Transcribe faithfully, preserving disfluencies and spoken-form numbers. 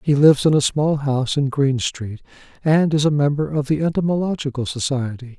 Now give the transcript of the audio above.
He lives in a small house in Green Street and is a member of the Entomological Society.